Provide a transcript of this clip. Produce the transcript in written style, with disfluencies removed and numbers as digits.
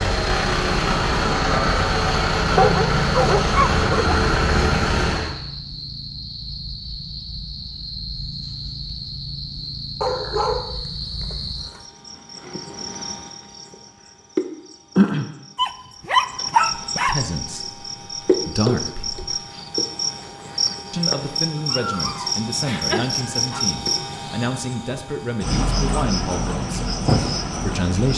Peasants. Dark. Of the Finland Regiment in December 1917, announcing desperate remedies for wine pogroms. For translation.